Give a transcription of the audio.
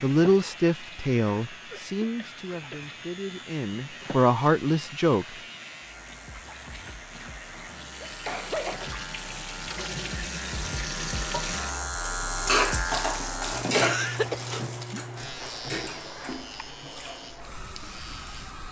The little stiff tail seems to have been fitted in for a heartless joke.